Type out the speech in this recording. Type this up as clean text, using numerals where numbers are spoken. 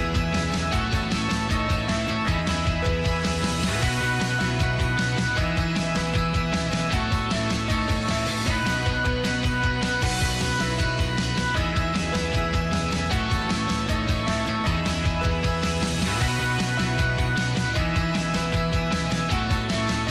(no speech)